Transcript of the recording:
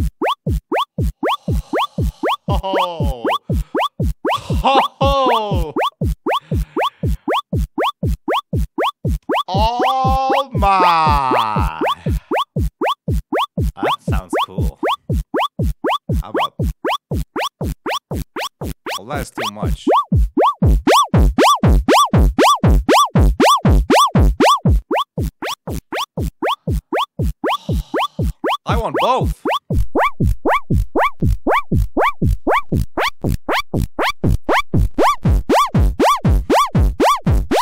Oh. Oh. Oh my. That sounds cool. How about? Well, that's too much. I want both.